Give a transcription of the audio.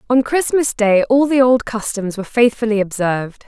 On Christmas Day, all the old customs were faithfully observed.